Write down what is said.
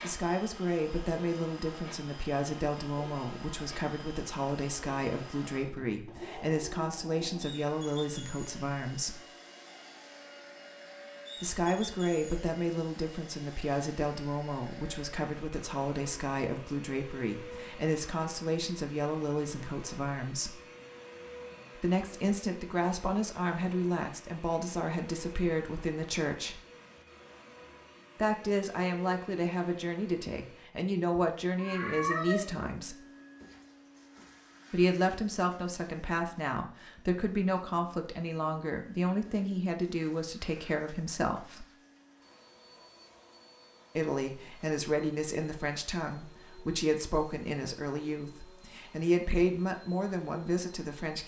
The sky was grey, but that made little difference in the Piazza del Duomo, which was covered with its holiday sky of blue drapery, and its constellations of yellow lilies and coats of arms. The sky was grey, but that made little difference in the Piazza del Duomo, which was covered with its holiday sky of blue drapery, and its constellations of yellow lilies and coats of arms. The next instant the grasp on his arm had relaxed, and Baldassare had disappeared within the church. Fact is, I am likely to have a journey to take, and you know what journeying is in these times. But he had left himself no second path now. There could be no conflict any longer. The only thing he had to do was to take care of himself. Italy, and his readiness in the French tongue, which he had spoken in his early youth. And he had paid more than one visit to the French